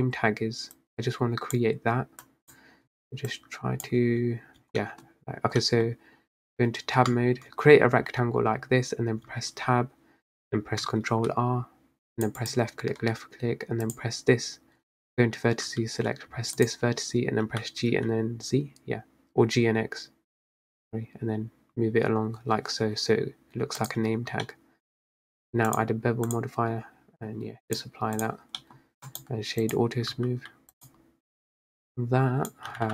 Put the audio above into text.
tag is. I just want to create that. Just try to, yeah. Okay, so go into tab mode, create a rectangle like this, and then press tab, and press Ctrl R, and then press left click, and then press this. Go into vertices, select, press this vertice, and then press G and then Z, yeah, or G and X, sorry, and then move it along like so, so it looks like a name tag. Now add a bevel modifier, and yeah, just apply that, and shade auto smooth. That